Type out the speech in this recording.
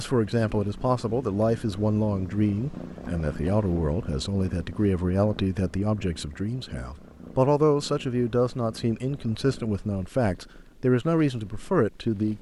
For example, it is possible that life is one long dream, and that the outer world has only that degree of reality that the objects of dreams have. But although such a view does not seem inconsistent with known facts, there is no reason to prefer it to the